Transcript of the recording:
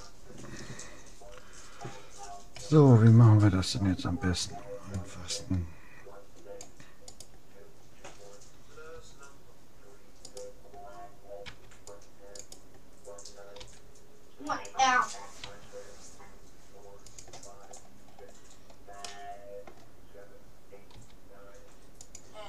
So, wie machen wir das denn jetzt am besten? Am einfachsten.